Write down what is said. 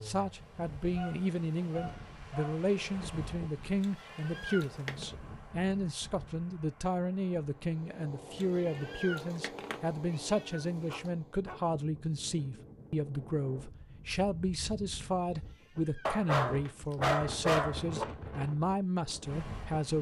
Such had been, even in England, the relations between the king and the Puritans, and in Scotland the tyranny of the king and the fury of the Puritans had been such as Englishmen could hardly conceive. Of the Grove shall be satisfied with a canonry for my services, and my master has